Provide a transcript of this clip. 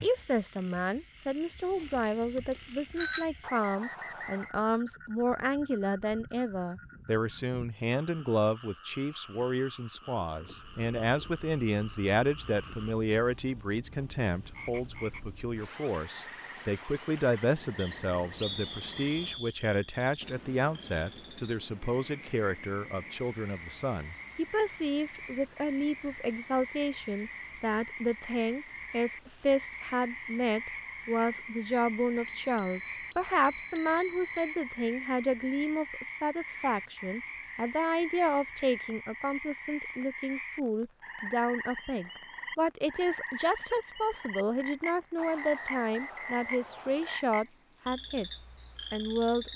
Is this the man? Said Mr. Hoopdriver with a businesslike calm and arms more angular than ever. They were soon hand in glove with chiefs, warriors, and squaws, and as with Indians, the adage that familiarity breeds contempt holds with peculiar force. They quickly divested themselves of the prestige which had attached at the outset to their supposed character of children of the sun. He perceived with a leap of exultation that the thing his fist had met was the jawbone of Charles. Perhaps the man who said the thing had a gleam of satisfaction at the idea of taking a complacent-looking fool down a peg. But it is just as possible he did not know at that time that his stray shot had hit and whirled